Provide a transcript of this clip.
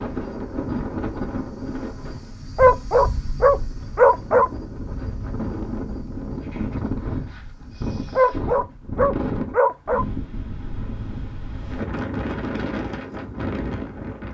(no speech)